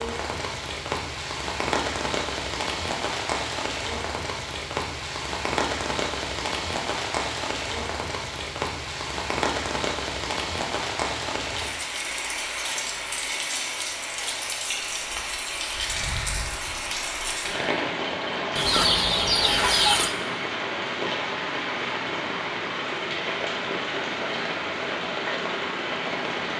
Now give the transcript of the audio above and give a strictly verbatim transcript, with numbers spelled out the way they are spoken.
(no speech)